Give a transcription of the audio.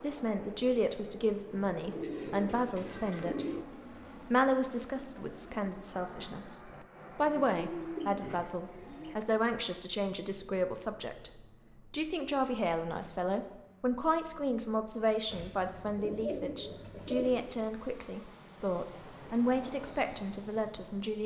This meant that Juliet was to give the money, and Basil to spend it. Mallow was disgusted with his candid selfishness. "By the way," added Basil, as though anxious to change a disagreeable subject, "do you think Jarvey Hale a nice fellow?" When quite screened from observation by the friendly leafage, Juliet turned quickly, thought, and waited expectant of a letter from Juliet.